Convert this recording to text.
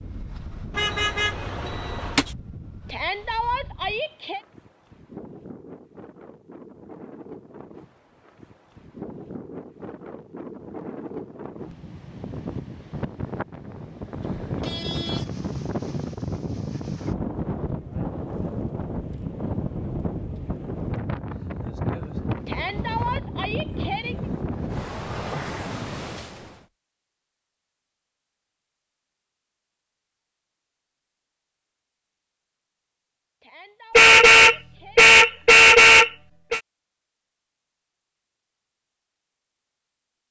$10? Are you kidding? $10? Are you kidding? $10?